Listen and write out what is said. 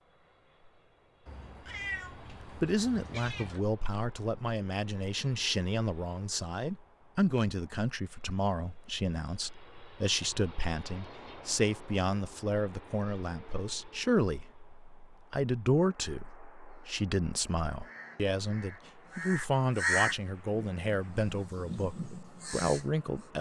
But isn't it lack of willpower to let my imagination shinny on the wrong side? I'm going to the country for tomorrow, she announced, as she stood panting, safe beyond the flare of the corner lamppost. Surely, I'd adore to. She didn't smile. That he grew fond of watching her golden hair bent over a book, brow wrinkled